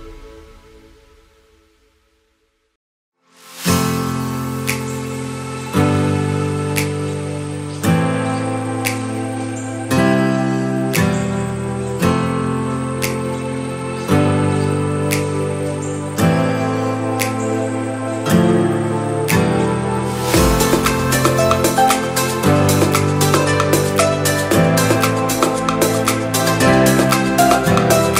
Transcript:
(no speech)